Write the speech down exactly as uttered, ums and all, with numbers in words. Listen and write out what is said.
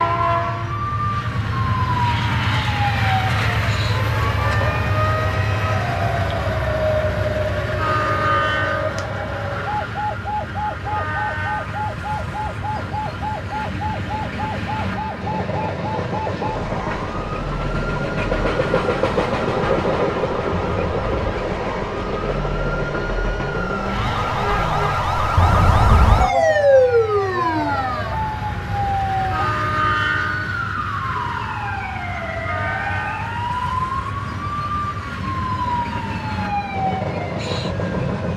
(no speech)